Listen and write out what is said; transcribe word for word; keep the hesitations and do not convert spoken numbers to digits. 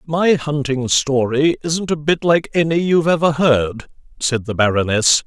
"My hunting story isn't a bit like any you've ever heard," said the Baroness.